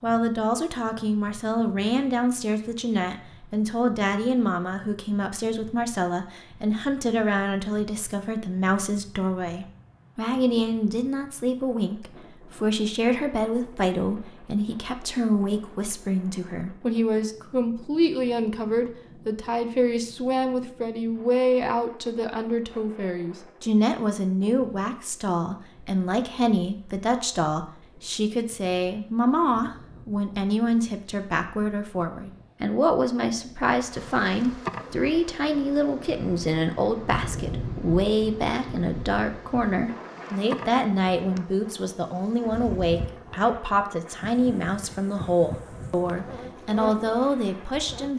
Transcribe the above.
While the dolls were talking, Marcella ran downstairs with Jeanette and told Daddy and Mama, who came upstairs with Marcella, and hunted around until they discovered the mouse's doorway. Raggedy Ann did not sleep a wink, for she shared her bed with Fido, and he kept her awake whispering to her. When he was completely uncovered, the Tide Fairies swam with Freddy way out to the Undertow Fairies. Jeanette was a new wax doll, and like Henny, the Dutch doll, she could say, "Mama," when anyone tipped her backward or forward. And what was my surprise to find 3 tiny little kittens in an old basket, way back in a dark corner. Late that night, when Boots was the only one awake, out popped a tiny mouse from the hole. And although they pushed and